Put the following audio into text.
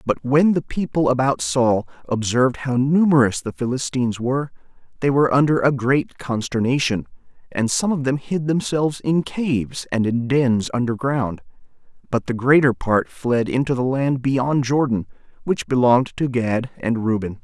But when the people about Saul observed how numerous the Philistines were, they were under a great consternation, and some of them hid themselves in caves and in dens underground. But the greater part fled into the land beyond Jordan, which belonged to Gad and Reuben.